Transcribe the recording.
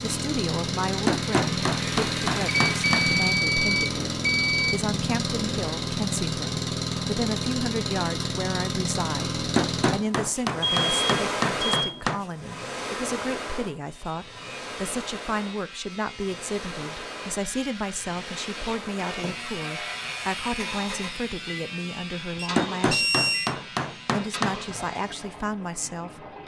The studio of my old friend, Victor Evans, man who painted it, is on Campden Hill, Kensington, within a few hundred yards where I reside, and in the center of an aesthetic artistic colony. It was a great pity, I thought, that such a fine work should not be exhibited. As I seated myself and she poured me out a liqueur, I caught her glancing furtively at me under her long lashes. And as much as I actually found myself